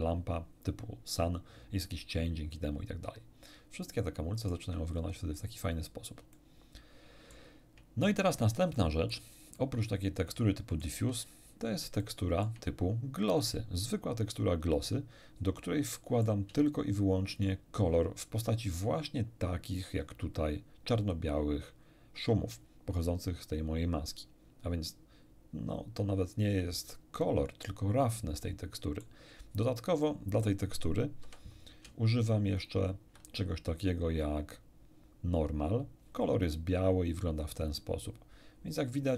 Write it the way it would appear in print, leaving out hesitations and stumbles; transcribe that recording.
lampa typu sun, jest jakiś cień dzięki temu i tak dalej. Wszystkie te kamulce zaczynają wyglądać wtedy w taki fajny sposób. No i teraz następna rzecz, oprócz takiej tekstury typu diffuse, to jest tekstura typu glossy, zwykła tekstura glossy, do której wkładam tylko i wyłącznie kolor w postaci właśnie takich jak tutaj czarno-białych szumów pochodzących z tej mojej maski. A więc no, to nawet nie jest kolor, tylko roughness tej tekstury. Dodatkowo dla tej tekstury używam jeszcze czegoś takiego jak normal. Kolor jest biały i wygląda w ten sposób. Więc jak widać,